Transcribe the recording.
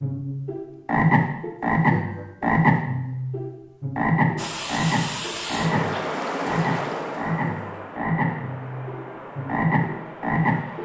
(no speech)